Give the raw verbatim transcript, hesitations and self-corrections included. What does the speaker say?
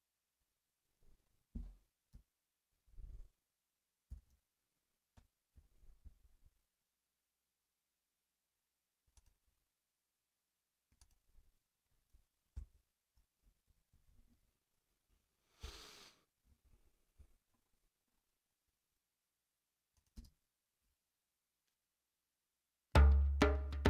(no speech)